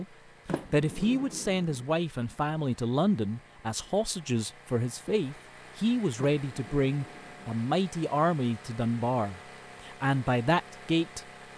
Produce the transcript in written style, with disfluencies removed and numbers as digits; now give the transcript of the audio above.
that if he would send his wife and family to London as hostages for his faith, he was ready to bring a mighty army to Dunbar, and by that gate